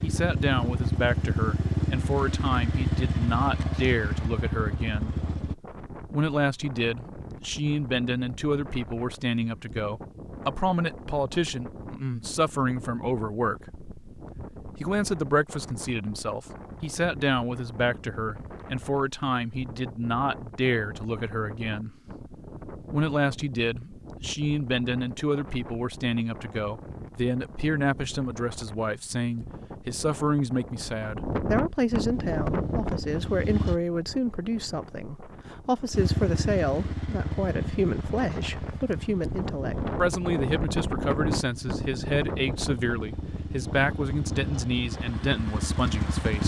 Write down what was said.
He sat down with his back to her, and for a time he did not dare to look at her again. When at last he did, she and Bendon and 2 other people were standing up to go. A prominent politician, suffering from overwork. He glanced at the breakfast and seated himself. He sat down with his back to her, and for a time he did not dare to look at her again. When at last he did, she and Bendon and 2 other people were standing up to go. Then Pierre Napisham addressed his wife, saying, "His sufferings make me sad." There are places in town, offices, where inquiry would soon produce something. Offices for the sale, not quite of human flesh, but of human intellect. Presently the hypnotist recovered his senses. His head ached severely. His back was against Denton's knees, and Denton was sponging his face.